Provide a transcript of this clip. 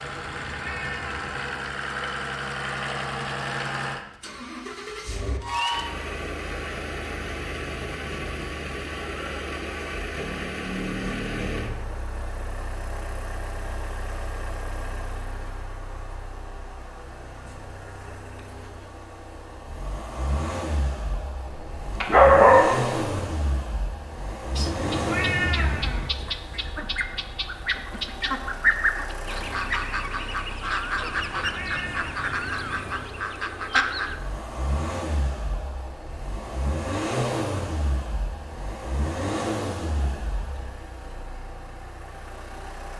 (no speech)